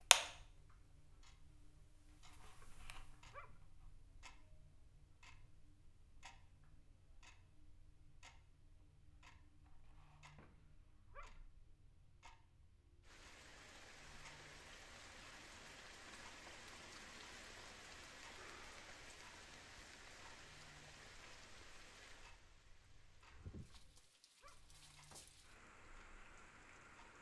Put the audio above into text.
(no speech)